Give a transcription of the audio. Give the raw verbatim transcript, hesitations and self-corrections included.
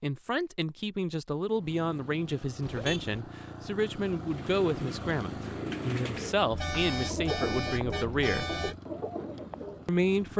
In front and keeping just a little beyond the range of his intervention, Sir Richmond would go with Miss Grammont. He himself and Miss Seyffert would bring up the rear. Remained for